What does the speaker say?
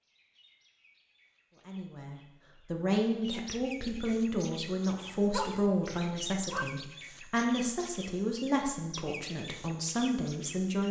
Anywhere. The rain kept all people indoors who were not forced abroad by necessity, and necessity was less importunate on Sundays than during